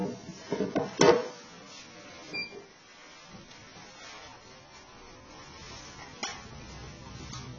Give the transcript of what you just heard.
(no speech)